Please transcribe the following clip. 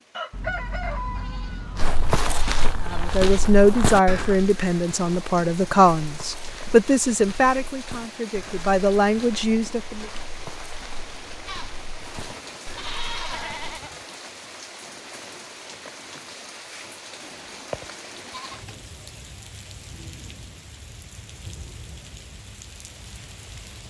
There was no desire for independence on the part of the colonies, but this is emphatically contradicted by the language used at the meeting.